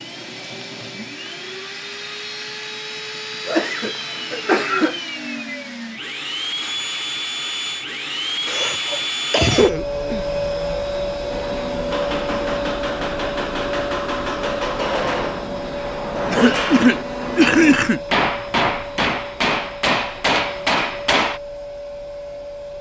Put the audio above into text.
(no speech)